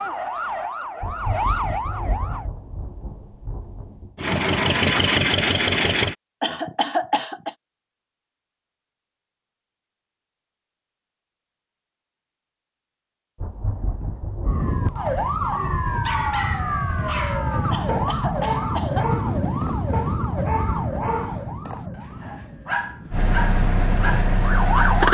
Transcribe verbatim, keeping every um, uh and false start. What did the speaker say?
(no speech)